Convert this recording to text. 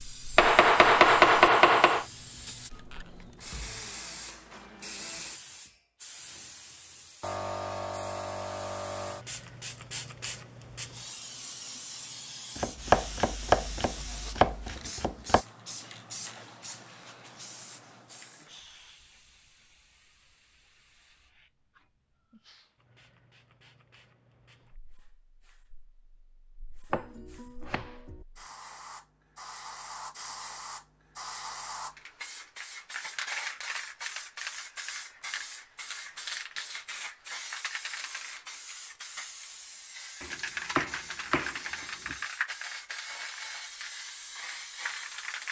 (no speech)